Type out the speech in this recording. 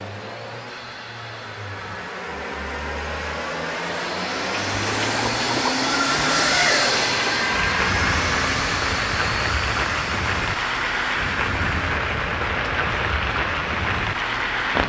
(no speech)